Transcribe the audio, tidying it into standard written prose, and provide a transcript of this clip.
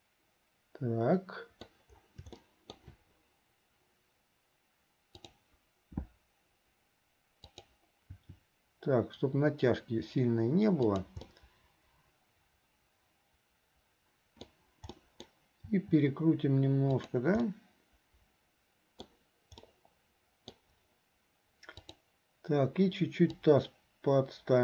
Так. Так, чтобы натяжки сильной не было. И перекрутим немножко, да? Так, и чуть-чуть таз подставим.